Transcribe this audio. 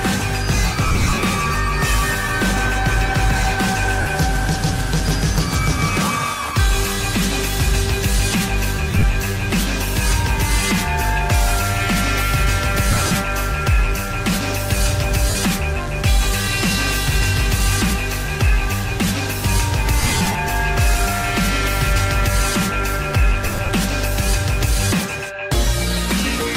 (no speech)